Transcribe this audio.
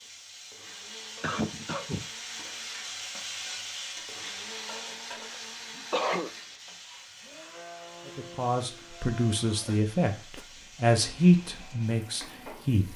The cause produces the effect. As heat makes heat,